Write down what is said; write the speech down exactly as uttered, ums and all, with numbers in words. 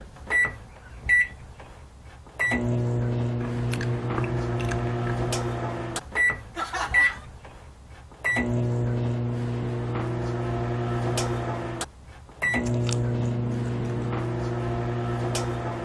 (no speech)